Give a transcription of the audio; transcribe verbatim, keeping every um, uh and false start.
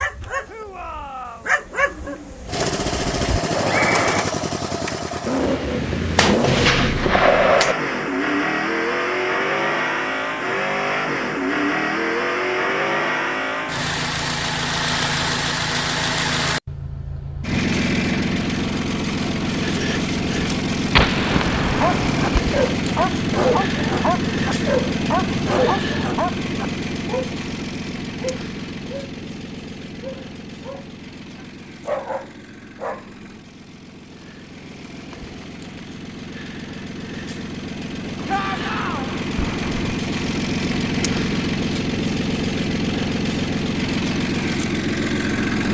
(no speech)